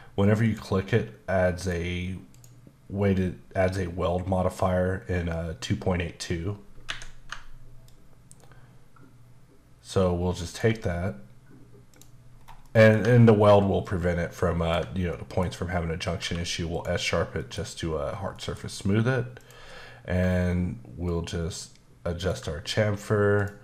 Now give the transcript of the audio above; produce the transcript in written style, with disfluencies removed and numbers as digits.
Whenever you click it, adds a weld modifier in 2.82. So we'll just take that, and the weld will prevent it from the points from having a junction issue. We'll S-sharp it just to hard surface smooth it, and we'll just adjust our chamfer.